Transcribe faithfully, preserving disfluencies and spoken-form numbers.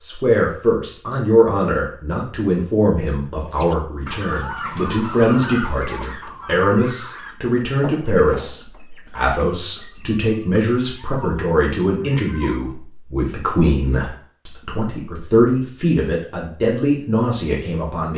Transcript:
Swear first, on your honor, not to inform him of our return." The two friends departed, Aramis to return to Paris, Athos to take measures preparatory to an interview with the queen. Twenty or thirty feet of it, a deadly nausea came upon me.